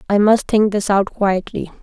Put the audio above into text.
I must think this out quietly.